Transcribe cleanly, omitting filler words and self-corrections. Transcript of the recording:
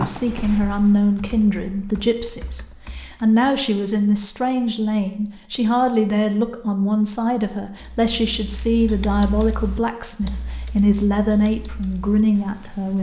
seeking her unknown kindred, the gipsies; and now she was in this strange lane, she hardly dared look on one side of her, lest she should see the diabolical blacksmith in his leathern apron grinning at her with